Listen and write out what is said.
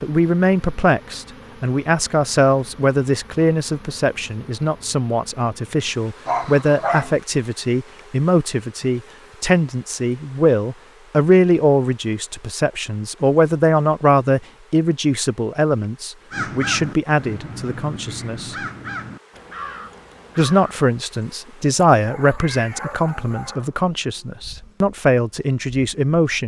But we remain perplexed, and we ask ourselves whether this clearness of perception is not somewhat artificial, whether affectivity, emotivity, tendency, will are really all reduced to perceptions, or whether they are not rather irreducible elements which should be added to the consciousness. Does not, for instance, desire represent a complement of the consciousness? Not failed to introduce emotion